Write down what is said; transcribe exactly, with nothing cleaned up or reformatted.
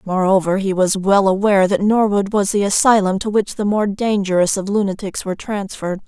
Moreover, he was well aware that Norwood was the asylum to which the more dangerous of lunatics were transferred,